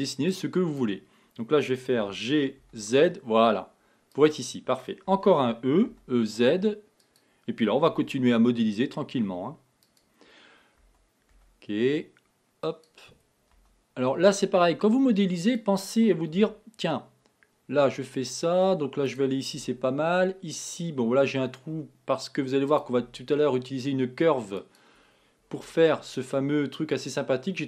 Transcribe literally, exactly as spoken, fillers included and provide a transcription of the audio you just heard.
dessiner ce que vous voulez. Donc là, je vais faire G, Z, voilà, pour être ici, parfait. Encore un E, E, Z, et puis là, on va continuer à modéliser tranquillement. Hein. Ok, hop. Alors là, c'est pareil, quand vous modélisez, pensez à vous dire, tiens, là, je fais ça, donc là, je vais aller ici, c'est pas mal. Ici, bon, voilà, j'ai un trou, parce que vous allez voir qu'on va tout à l'heure utiliser une curve pour faire ce fameux truc assez sympathique.